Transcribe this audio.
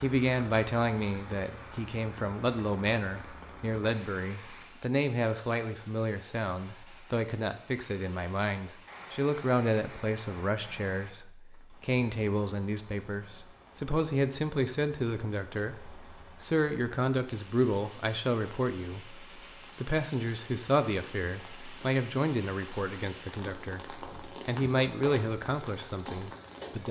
He began by telling me that he came from Ludlow Manor, near Ledbury. The name had a slightly familiar sound, though I could not fix it in my mind. She looked round at that place of rush chairs, cane tables, and newspapers. Suppose he had simply said to the conductor, "Sir, your conduct is brutal. I shall report you." The passengers who saw the affair might have joined in a report against the conductor, and he might really have accomplished something.